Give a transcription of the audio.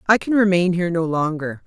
I can remain here no longer.